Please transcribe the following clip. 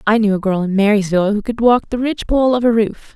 I knew a girl in Marysville who could walk the ridgepole of a roof.